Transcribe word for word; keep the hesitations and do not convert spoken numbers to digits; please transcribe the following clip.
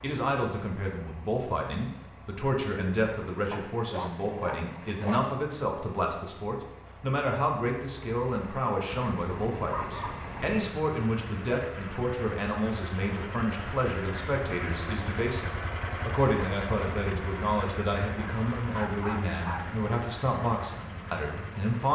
It is idle to compare them with bullfighting. The torture and death of the wretched horses in bullfighting is enough of itself to blast the sport, no matter how great the skill and prowess shown by the bullfighters. Any sport in which the death and torture of animals is made to furnish pleasure to the spectators is debasing. Accordingly, I thought it better to acknowledge that I had become an elderly man and would have to stop boxing, and am fond